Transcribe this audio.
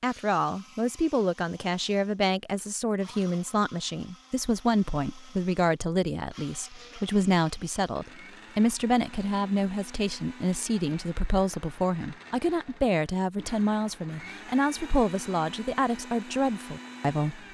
After all, most people look on the cashier of a bank as a sort of human slot machine. This was one point, with regard to Lydia at least, which was now to be settled, and Mr. Bennet could have no hesitation in acceding to the proposal before him. I could not bear to have her 10 miles from me, and as for Purvis Lodge, the attics are dreadful.